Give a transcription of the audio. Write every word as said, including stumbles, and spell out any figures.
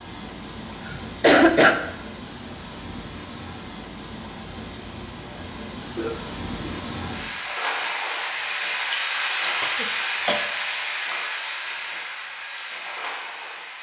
(no speech)